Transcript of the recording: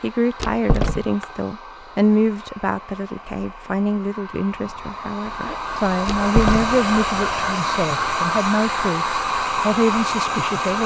She grew tired of sitting still and moved about the little cave, finding little to interest her, however. I never admitted it to himself and had no proof, not even suspicious of it.